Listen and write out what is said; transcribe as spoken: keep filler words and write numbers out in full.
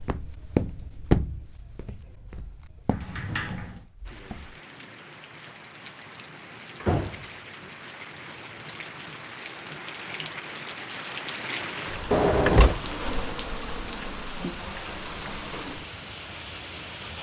(no speech)